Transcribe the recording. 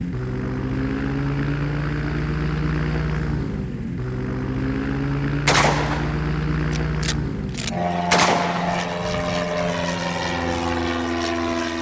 (no speech)